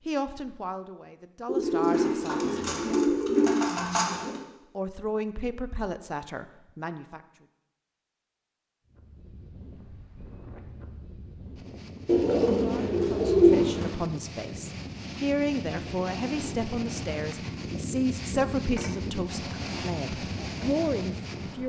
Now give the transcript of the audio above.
He often whiled away the dullest hours of Sunday or throwing paper pellets at her, manufactured. Concentration upon his face. Hearing, therefore, a heavy step on the stairs, he seized several pieces of toast and fled, roaring